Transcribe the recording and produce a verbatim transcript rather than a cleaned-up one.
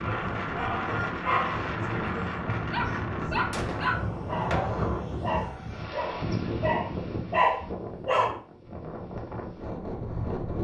(no speech)